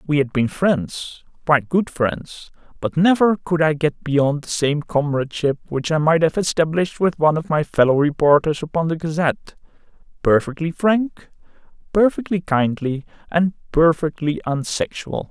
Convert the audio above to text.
We had been friends, quite good friends, but never could I get beyond the same comradeship which I might have established with one of my fellow reporters upon the Gazette. Perfectly frank, perfectly kindly, and perfectly unsexual.